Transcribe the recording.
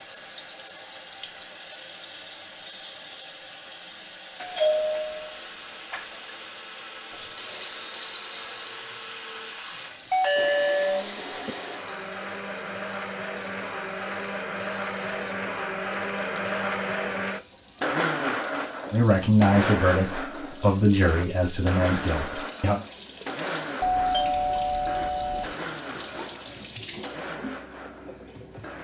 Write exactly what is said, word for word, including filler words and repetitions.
We recognize the verdict of the jury as to the man's guilt. Yep.